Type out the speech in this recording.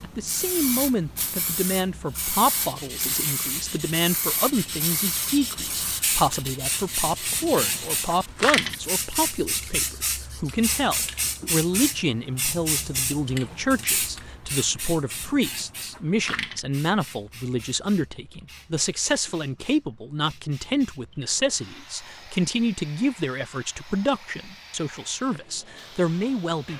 At the same moment that the demand for pop bottles is increased, the demand for other things is decreased. Possibly that for popcorn, or pop guns, or populist papers. Who can tell? Religion impels to the building of churches, to the support of priests, missions, and manifold religious undertaking. The successful and capable, not content with necessities, continue to give their efforts to production, social service. There may well be